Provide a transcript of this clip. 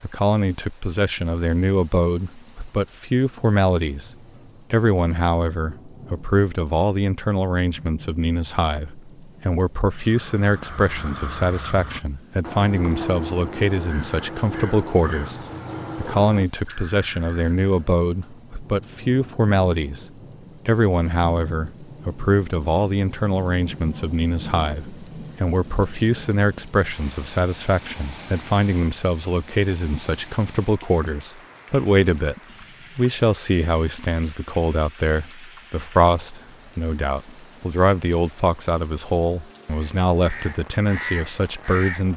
The colony took possession of their new abode with but few formalities. Everyone, however, approved of all the internal arrangements of Nina's hive, and were profuse in their expressions of satisfaction at finding themselves located in such comfortable quarters. The colony took possession of their new abode with but few formalities. Everyone, however, approved of all the internal arrangements of Nina's hive, and were profuse in their expressions of satisfaction at finding themselves located in such comfortable quarters. But wait a bit. We shall see how he stands the cold out there. The frost, no doubt, will drive the old fox out of his hole, and was now left to the tenancy of such birds and